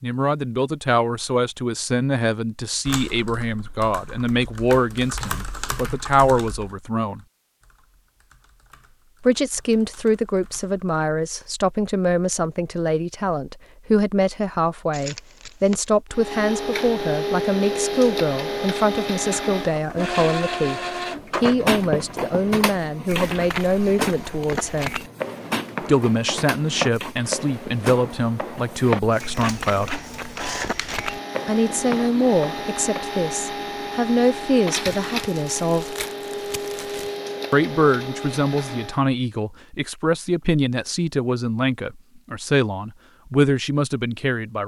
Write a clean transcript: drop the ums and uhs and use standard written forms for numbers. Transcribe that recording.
Nimrod then built a tower so as to ascend to heaven to see Abraham's God and to make war against him, but the tower was overthrown. Bridget skimmed through the groups of admirers, stopping to murmur something to Lady Talent, who had met her halfway, then stopped with hands before her like a meek schoolgirl in front of Mrs. Gildea and Colin McKee. He almost the only man who had made no movement towards her. Gilgamesh sat in the ship, and sleep enveloped him like to a black storm cloud. I need say no more, except this. Have no fears for the happiness of... A great bird, which resembles the Etana eagle, expressed the opinion that Sita was in Lanka, or Ceylon, whither she must have been carried by